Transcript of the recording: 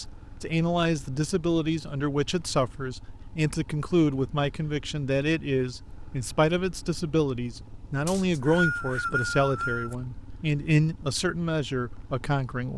to analyze the disabilities under which it suffers, and to conclude with my conviction that it is, in spite of its disabilities, not only a growing force but a salutary one, and in a certain measure, a conquering one.